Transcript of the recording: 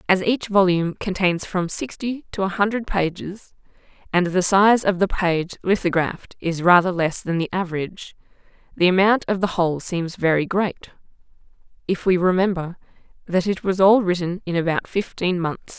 As each volume contains from 60 to 100 pages, and the size of the page lithographed is rather less than the average, the amount of the whole seems very great, if we remember that it was all written in about 15 months.